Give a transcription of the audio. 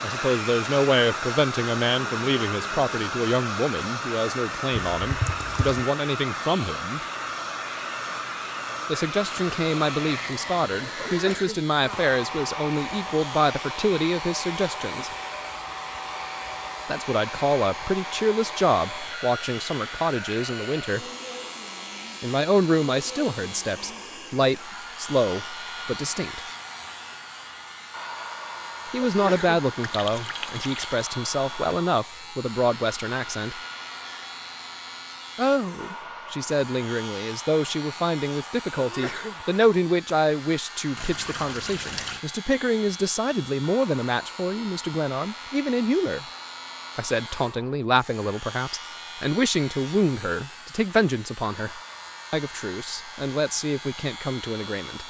I suppose there's no way of preventing a man from leaving his property to a young woman who has no claim on him, who doesn't want anything from him." The suggestion came, I believe, from Stoddart, whose interest in my affairs was only equalled by the fertility of his suggestions. "That's what I'd call a pretty cheerless job, watching summer cottages in the winter." In my own room I still heard steps, light, slow, but distinct. He was not a bad-looking fellow, and he expressed himself well enough, with a broad Western accent. "Oh," she said lingeringly, as though she were finding with difficulty the note in which I wished to pitch the conversation, "Mr. Pickering is decidedly more than a match for you, Mr. Glenarm, even in humour," I said tauntingly, laughing a little perhaps, and wishing to wound her, to take vengeance upon her. "Flag of truce, and let's see if we can't come to an agreement.